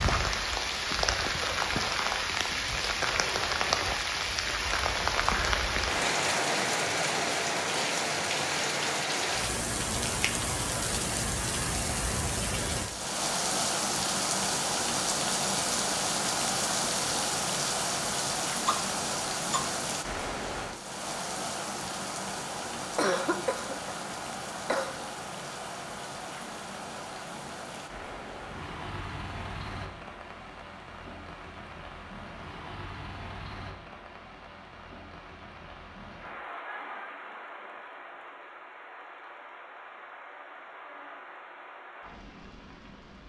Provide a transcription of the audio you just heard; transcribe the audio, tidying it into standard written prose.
(no speech)